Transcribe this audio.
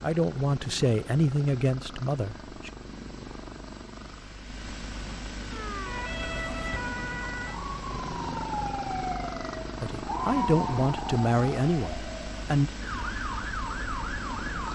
I don't want to say anything against Mother. I don't want to marry anyone, and